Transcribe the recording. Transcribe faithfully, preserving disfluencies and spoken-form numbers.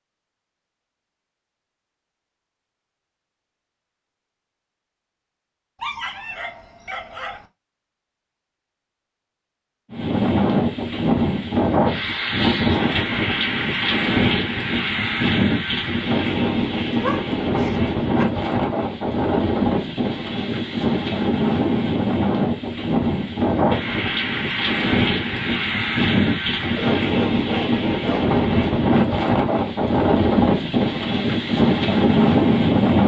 (no speech)